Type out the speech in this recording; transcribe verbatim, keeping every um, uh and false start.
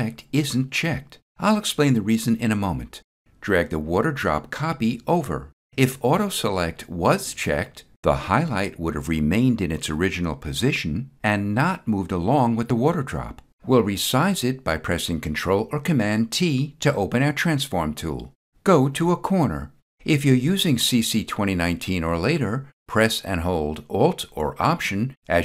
effect isn't checked. I'll explain the reason in a moment. Drag the water drop copy over. If Auto Select was checked, the highlight would have remained in its original position and not moved along with the water drop. We'll resize it by pressing Control or Command T to open our Transform tool. Go to a corner. If you're using C C twenty nineteen or later, press and hold Alt or Option as